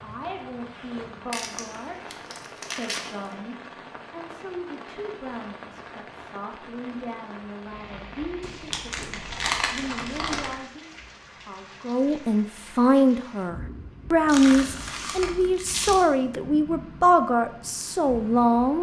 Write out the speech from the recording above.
I will feed Bogart, said Johnny, and so the two brownies crept softly down the ladder into the kitchen. When the moon rises, I'll go and find her. Brownies, and we are sorry that we were Bogart so long.